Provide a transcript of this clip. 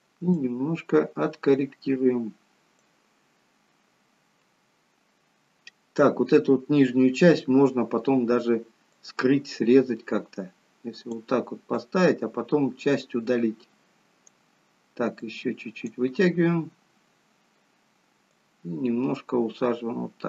И немножко откорректируем. Так, вот эту вот нижнюю часть можно потом даже скрыть, срезать как-то. Если вот так вот поставить, а потом часть удалить. Так, еще чуть-чуть вытягиваем. И немножко усаживаем вот так.